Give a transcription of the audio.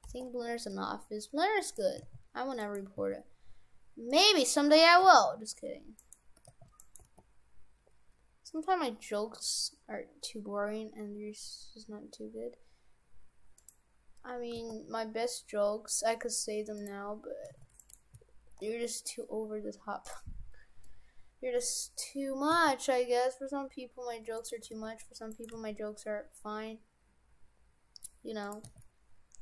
I think Blair's an office. Blair's good. I will never report it. Maybe someday I will. Just kidding. Sometimes my jokes are too boring and yours is not too good. I mean, my best jokes, I could say them now, but you're just too over the top. You're just too much, I guess. For some people, my jokes are too much. For some people, my jokes are fine. You know.